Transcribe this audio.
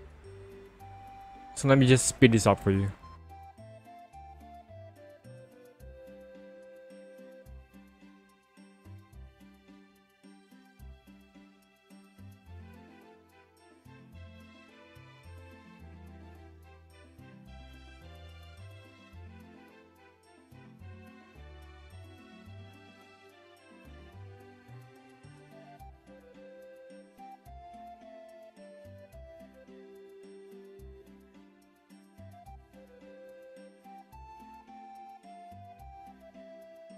So let me just speed this up for you.